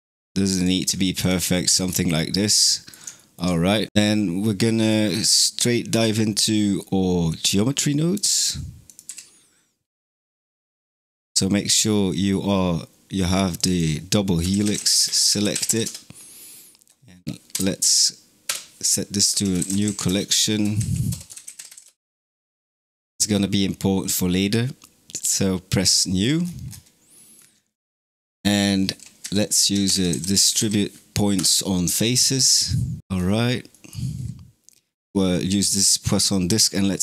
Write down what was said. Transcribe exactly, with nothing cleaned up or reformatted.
Doesn't need to be perfect, something like this. All right, and we're gonna straight dive into our geometry nodes. So make sure you are you have the double helix selected, and let's set this to a new collection. It's gonna be important for later, so press new, and let's use a distribute points on faces. All right, we'll use this Poisson disk, and let's